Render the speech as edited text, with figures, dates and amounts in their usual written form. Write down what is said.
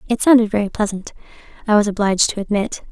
It sounded very pleasant, I was obliged to admit,